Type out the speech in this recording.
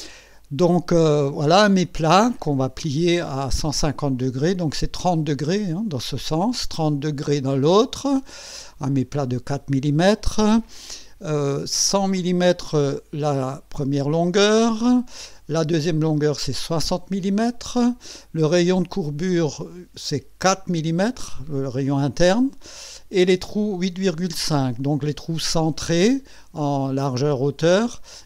Donc voilà mes plats qu'on va plier à 150 degrés, donc c'est 30 degrés hein, dans ce sens, 30 degrés dans l'autre, à mes plats de 4 mm, 100 mm la première longueur, la deuxième longueur c'est 60 mm, le rayon de courbure c'est 4 mm, le rayon interne, et les trous 8,5, donc les trous centrés en largeur-hauteur,